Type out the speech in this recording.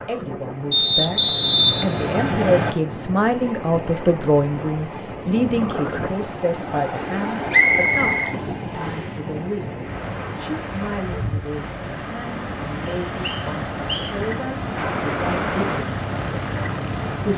Everyone moved back, and the Emperor came smiling out of the drawing room, leading his hostess by the hand, but not keeping time to the music. She smilingly raised her hand and laid it on his shoulder without looking at him.